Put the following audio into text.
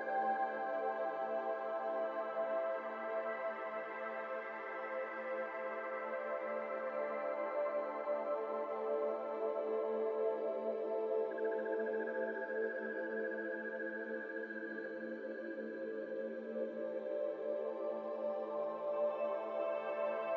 (no speech)